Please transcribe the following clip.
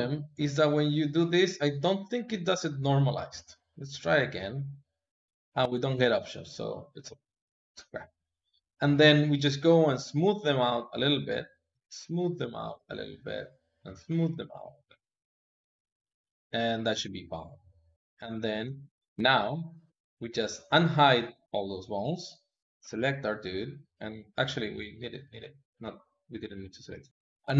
is that when you do this, I don't think it does it normalized. Let's try again. And we don't get options, so it's crap. And then we just go and smooth them out a little bit, smooth them out a little bit, and smooth them out. And that should be fine. And then now we just unhide all those bones, select our dude, and actually we need it, we didn't need to select. And